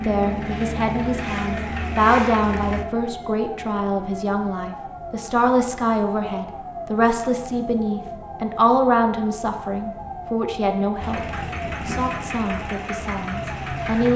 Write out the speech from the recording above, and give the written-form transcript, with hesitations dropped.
There, with his head in his hands, bowed down by the first great trial of his young life, the starless sky overhead, the restless sea beneath, and all around him suffering, for which he had no help. Soft songs broke the silence, and he